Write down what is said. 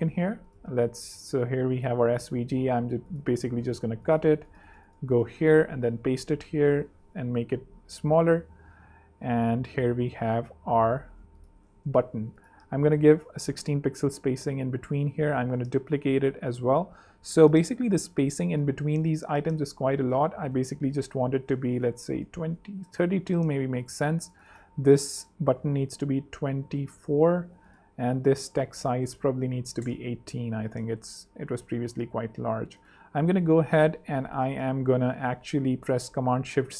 in here. So here we have our SVG. I'm basically just going to cut it, go here and then paste it here and make it smaller. And here we have our button. I'm going to give a 16 pixel spacing in between here. I'm going to duplicate it as well. So basically the spacing in between these items is quite a lot. I basically just want it to be, let's say 32 maybe makes sense. This button needs to be 24 and this text size probably needs to be 18. I think it was previously quite large. I'm going to go ahead and I am going to actually press Command Shift